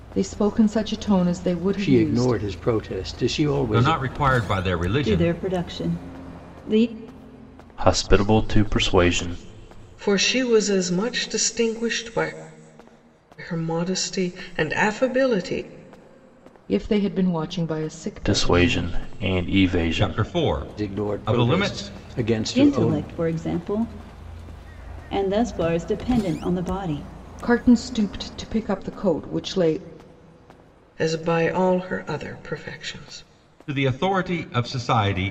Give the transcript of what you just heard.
They spoke in such a tone as they would have used. She ignored his protest, as she always... They're not required by their religion. To their production. Hospitable to persuasion. For she was as much distinguished by her modesty and affability. If they had been watching by a sick... Dissuasion and evasion. Chapter 4. Ignored of the limits against intellect, for example, and thus far is dependent on the body. Carton stooped to pick up the coat, which lay... as by all her other perfections. To the authority of society